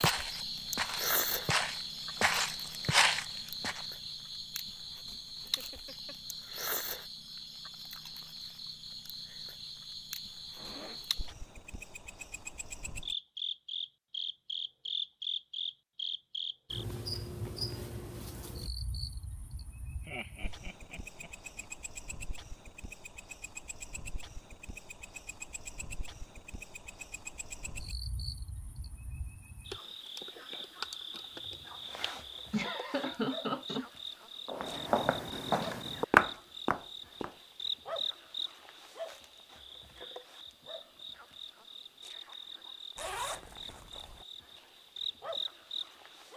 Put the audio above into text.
(no speech)